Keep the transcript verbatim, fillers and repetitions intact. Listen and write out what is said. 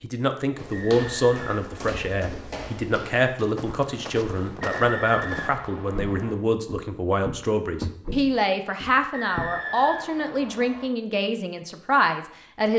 He did not think of the warm sun and of the fresh air. He did not care for the little cottage children that ran about and crackled when they were in the woods looking for wild strawberries. He lay for half an hour, alternately drinking and gazing in surprise at his